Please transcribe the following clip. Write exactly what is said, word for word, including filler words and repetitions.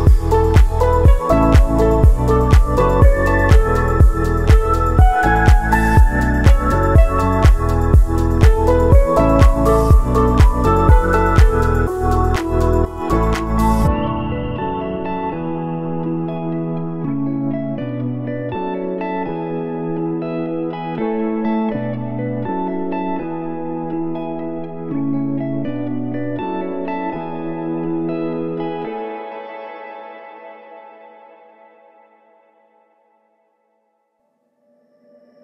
(no speech)